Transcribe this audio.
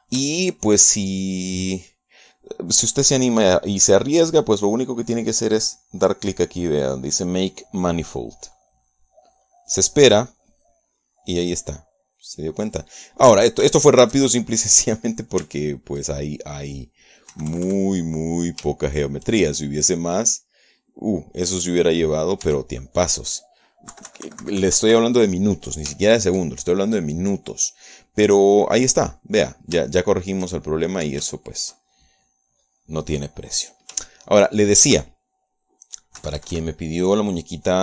Y pues si usted se anima y se arriesga, pues lo único que tiene que hacer es dar clic aquí, vean, dice Make Manifold. Se espera y ahí está. ¿Se dio cuenta? Ahora, esto fue rápido simple y sencillamente porque pues hay muy poca geometría. Si hubiese más, eso se hubiera llevado, pero tiempazos. Le estoy hablando de minutos, ni siquiera de segundos, estoy hablando de minutos. Pero ahí está, vea, ya corregimos el problema y eso pues no tiene precio. Ahora, le decía, para quien me pidió la muñequita